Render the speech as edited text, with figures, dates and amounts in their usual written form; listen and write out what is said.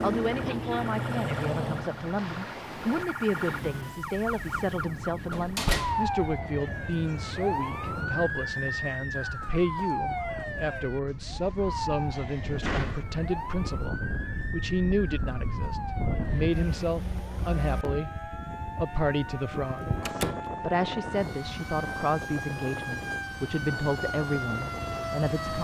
I'll do anything for him I can if he ever comes up to London. Wouldn't it be a good thing, Mrs. Dale, if he settled himself in London? Mr. Wickfield, being so weak and helpless in his hands as to pay you, afterwards, several sums of interest on a pretended principal, which he knew did not exist, made himself, unhappily, a party to the fraud. But as she said this, she thought of Crosby's engagement, which had been told to everyone, and of its